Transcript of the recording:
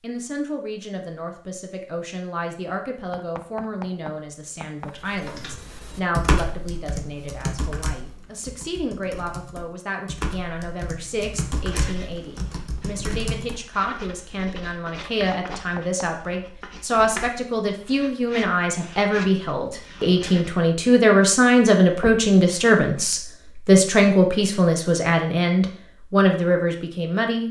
In the central region of the North Pacific Ocean lies the archipelago formerly known as the Sandwich Islands, now collectively designated as Hawaii. A succeeding great lava flow was that which began on November 6, 1880. Mr. David Hitchcock, who was camping on Mauna Kea at the time of this outbreak, saw a spectacle that few human eyes have ever beheld. In 1822, there were signs of an approaching disturbance. This tranquil peacefulness was at an end. One of the rivers became muddy,